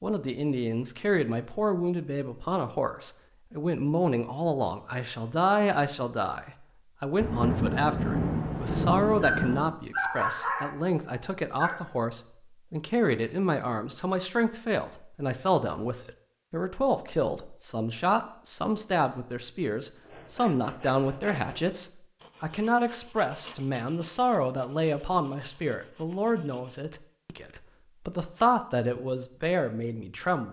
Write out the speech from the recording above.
One of the Indians carried my poor wounded babe upon a horse. It went moaning all along, "I shall die, I shall die." I went on foot after it, with sorrow that cannot be expressed. At length I took it off the horse, and carried it in my arms till my strength failed, and I fell down with it. There were 12 killed, some shot, some stabbed with their spears, some knocked down with their hatchets. I cannot express to man the sorrow that lay upon my spirit. The Lord knows it, but the thought that it was bear made me tremble.